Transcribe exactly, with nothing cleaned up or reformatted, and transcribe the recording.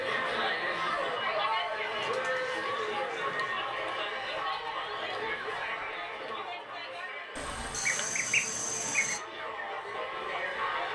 (no speech)